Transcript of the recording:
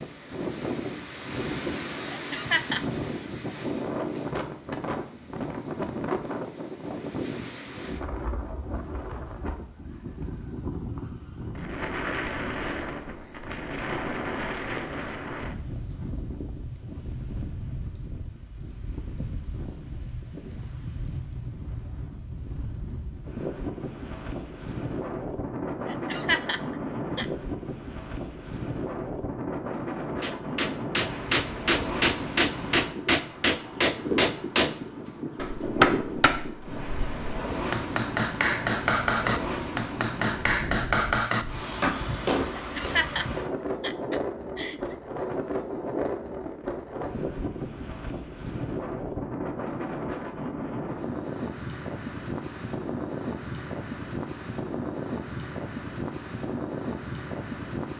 (no speech)